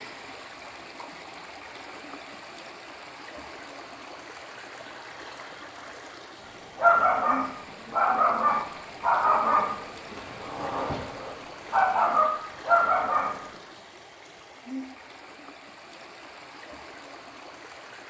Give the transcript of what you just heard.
(no speech)